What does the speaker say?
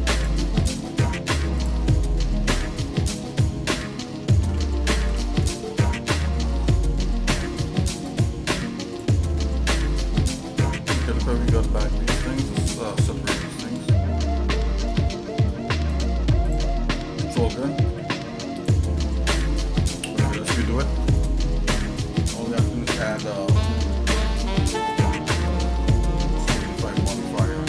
We got back these things, separate these things. It's all good. Okay, let's redo it. All we have to do is add 25 modifier.